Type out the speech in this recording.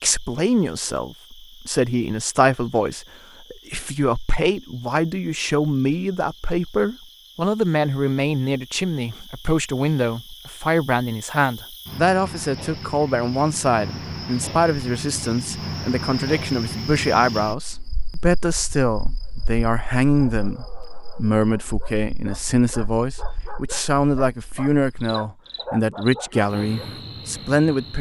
"Explain yourself," said he in a stifled voice. "If you are paid, why do you show me that paper?" One of the men who remained near the chimney approached the window, a firebrand in his hand. That officer took Colbert on one side, in spite of his resistance and the contradiction of his bushy eyebrows. "Better still, they are hanging them," murmured Fouquet in a sinister voice, which sounded like a funeral knell in that rich gallery, splendid with